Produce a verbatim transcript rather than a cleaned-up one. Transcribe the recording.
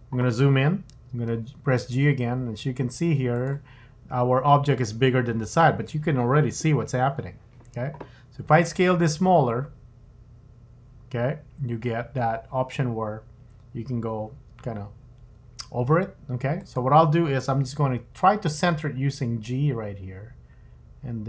I'm going to zoom in. I'm going to press G again. As you can see here, our object is bigger than the side, but you can already see what's happening. Okay, so if I scale this smaller, okay, you get that option where you can go kind of over it. Okay, so what I'll do is I'm just going to try to center it using G right here, and